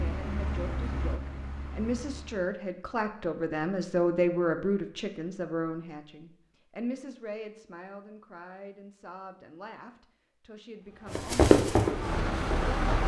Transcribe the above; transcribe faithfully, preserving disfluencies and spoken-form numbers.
and had joked his joke, and Missus Sturt had clacked over them as though they were a brood of chickens of her own hatching, and Missus Ray had smiled and cried and sobbed and laughed till she had become almost